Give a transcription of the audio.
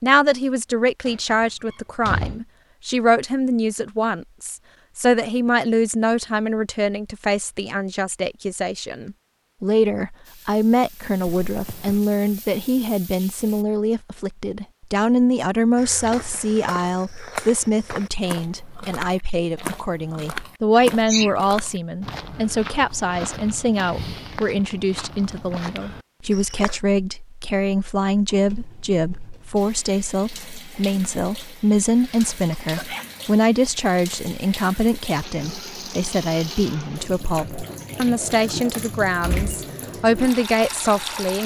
Now that he was directly charged with the crime, she wrote him the news at once, so that he might lose no time in returning to face the unjust accusation. Later, I met Colonel Woodruff and learned that he had been similarly afflicted. Down in the uttermost South Sea Isle, this myth obtained, and I paid accordingly. The white men were all seamen, and so capsize and sing out were introduced into the lingo. She was ketch-rigged, carrying flying jib, fore staysail, mainsail, mizzen, and spinnaker. When I discharged an incompetent captain, they said I had beaten him to a pulp. From the station to the grounds, opened the gate softly,